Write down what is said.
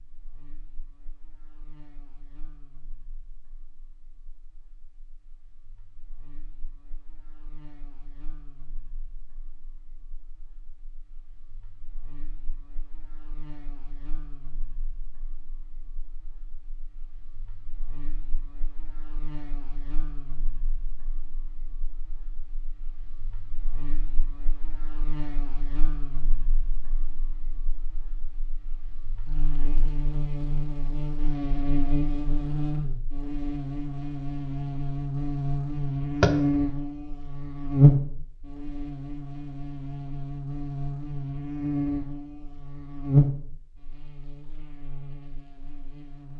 (no speech)